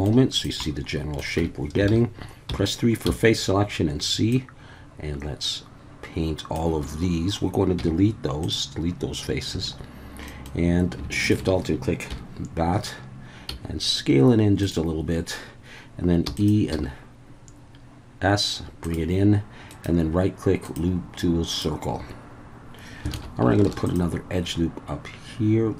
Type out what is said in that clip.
moment, so you see the general shape we're getting. Press 3 for face selection and C, and let's paint all of these. We're going to delete those faces, and Shift Alt and click that, and scale it in just a little bit, and then E and S, bring it in, and then right click, loop to a circle. Alright, I'm going to put another edge loop up here.